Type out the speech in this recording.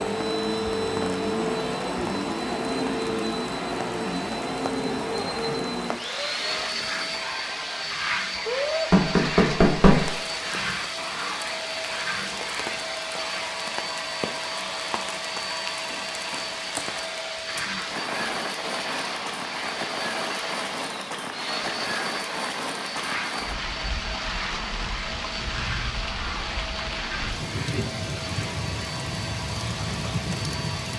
(no speech)